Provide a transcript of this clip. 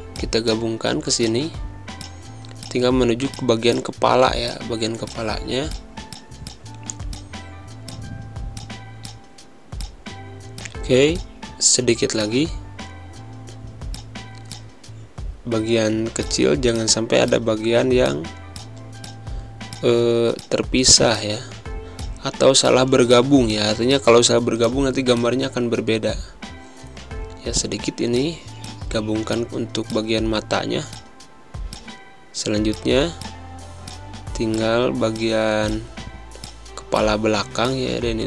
kita gabungkan ke sini. Tinggal menuju ke bagian kepala ya, bagian kepalanya. Oke, sedikit lagi. Bagian kecil jangan sampai ada bagian yang terpisah ya, atau salah bergabung ya. Artinya kalau salah bergabung nanti gambarnya akan berbeda ya. Sedikit ini gabungkan untuk bagian matanya. Selanjutnya tinggal bagian kepala belakang ya, dan ini